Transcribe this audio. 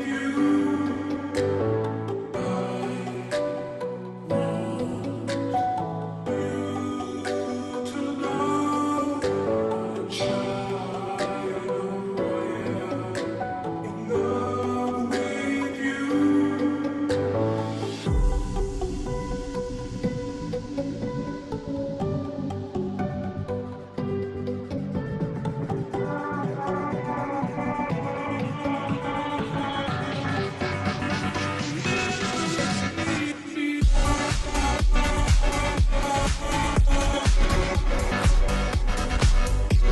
(no speech)